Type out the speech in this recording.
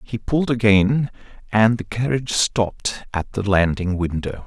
He pulled again, and the carriage stopped at the landing window.